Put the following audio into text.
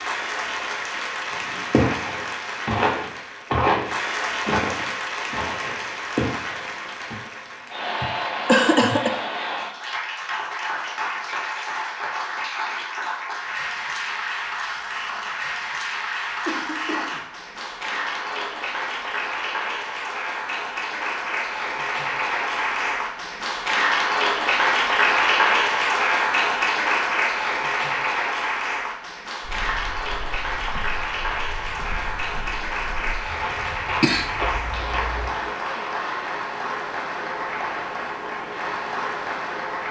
(no speech)